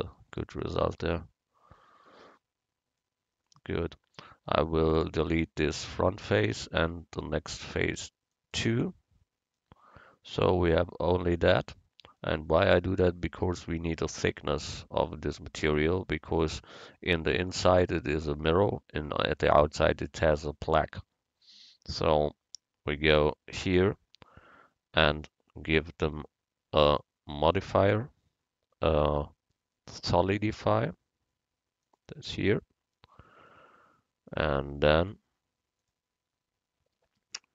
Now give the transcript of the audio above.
a good result there. Good. I will delete this front face and the next face too. So we have only that. And why I do that? Because we need a thickness of this material, because in the inside it is a mirror and at the outside it has a plaque. So we go here and give them a modifier, solidify, that's here. And then